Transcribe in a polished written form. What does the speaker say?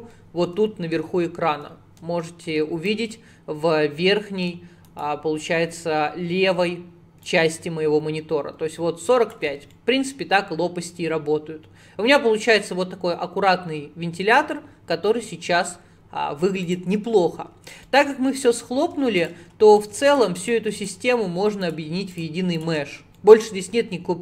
вот тут наверху экрана. Можете увидеть в верхней, получается, левой части моего монитора. То есть вот 45. В принципе, так лопасти и работают. У меня получается вот такой аккуратный вентилятор, который сейчас выглядит неплохо. Так как мы все схлопнули, то в целом всю эту систему можно объединить в единый меш. Больше здесь нет никакой